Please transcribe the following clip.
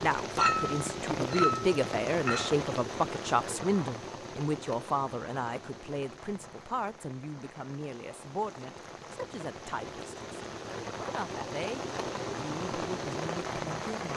Now, if I could institute a real big affair in the shape of a bucket shop swindle, in which your father and I could play the principal parts and you become merely a subordinate, such as a typist. Not that, eh?